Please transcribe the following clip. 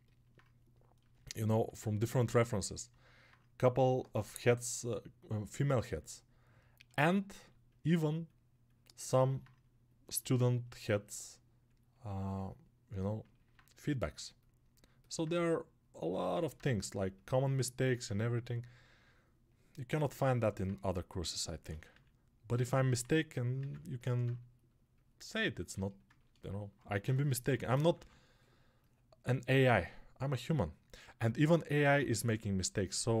you know, from different references, couple of heads, female heads, and even some student heads, you know, feedbacks. So there are a lot of things like common mistakes and everything. You cannot find that in other courses, I think. But if I'm mistaken, you can say it. It's not, you know, I can be mistaken. I'm not an AI. I'm a human. And even AI is making mistakes. So